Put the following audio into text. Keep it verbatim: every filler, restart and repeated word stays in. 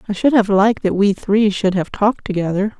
I should have liked that we three should have talked together.